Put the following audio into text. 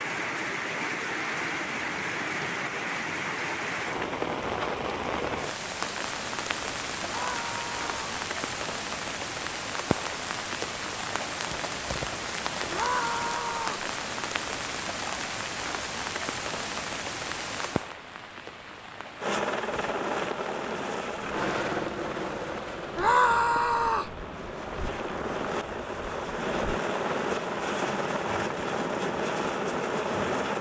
(no speech)